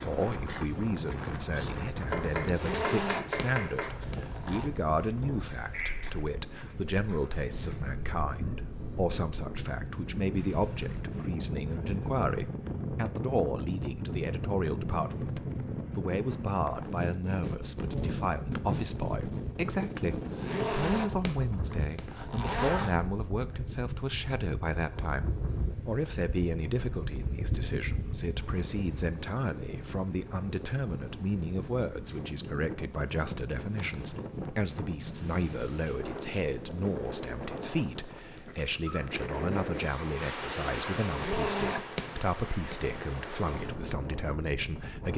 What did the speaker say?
For if we reason concerning it, and endeavour to fix its standard, we regard a new fact, to wit, the general tastes of mankind, or some such fact which may be the object of reasoning and inquiry. At the door leading to the editorial department, the way was barred by a nervous but defiant office boy. "Exactly. The poll is on Wednesday, and the poor man will have worked himself to a shadow by that time." Or if there be any difficulty in these decisions, it proceeds entirely from the undeterminate meaning of words, which is corrected by juster definitions. As the beast neither lowered its head nor stamped its feet, Eshley ventured on another javelin exercise with another pea stick, picked up a pea stick and flung it with some determination against